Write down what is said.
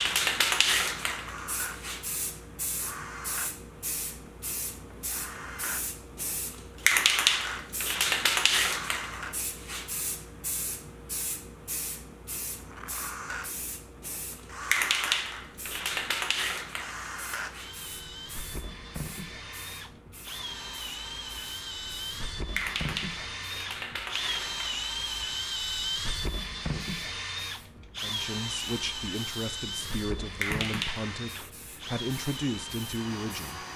Which the interested spirit of the Roman pontiff had introduced into religion